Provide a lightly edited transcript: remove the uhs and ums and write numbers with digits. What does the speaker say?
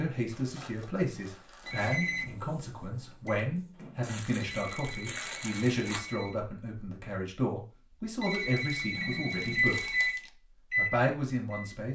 haste to secure places, and, in consequence, when, having finished our coffee, we leisurely strolled up and opened the carriage door, we saw that every seat was already booked. My bag was in one space,